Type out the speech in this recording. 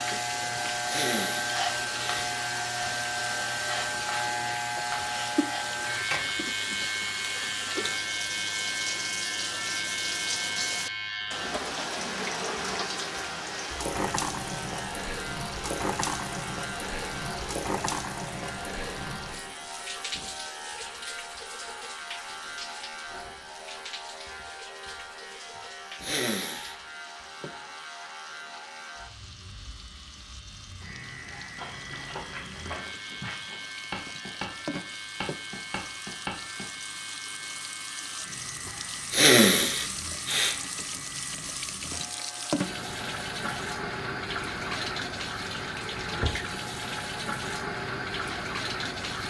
(no speech)